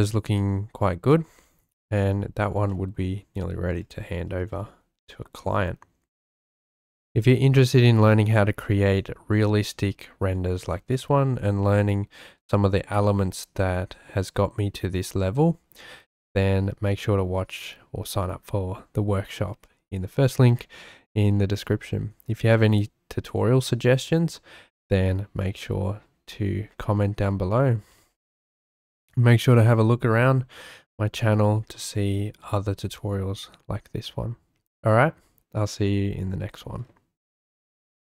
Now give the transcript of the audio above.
is looking quite good, and that one would be nearly ready to hand over to a client. If you're interested in learning how to create realistic renders like this one and learning some of the elements that has got me to this level, then make sure to watch or sign up for the workshop in the first link in the description. If you have any tutorial suggestions, then make sure to comment down below. Make sure to have a look around my channel to see other tutorials like this one. All right, I'll see you in the next one.